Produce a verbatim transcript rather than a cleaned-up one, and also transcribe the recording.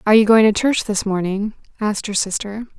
"Are you going to church this morning?" asked her sister.